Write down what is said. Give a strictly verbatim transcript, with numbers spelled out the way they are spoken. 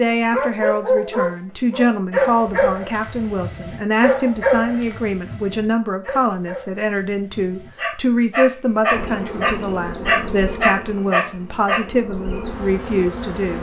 The day after Harold's return, two gentlemen called upon Captain Wilson and asked him to sign the agreement which a number of colonists had entered into to resist the mother country to the last. This Captain Wilson positively refused to do.